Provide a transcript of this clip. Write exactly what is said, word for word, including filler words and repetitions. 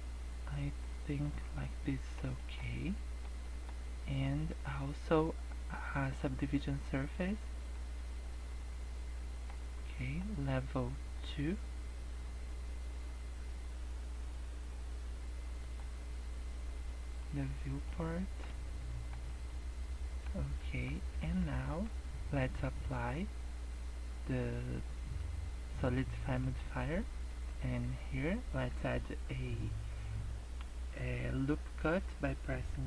I think like this is okay. And also a subdivision surface. Okay, level two. The viewport. Okay, and now let's apply the solidify modifier, and here let's add a, a loop cut by pressing